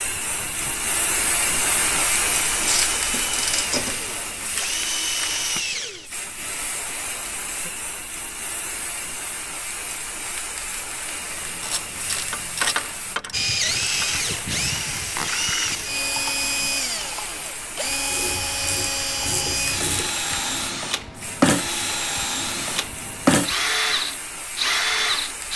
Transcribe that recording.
(no speech)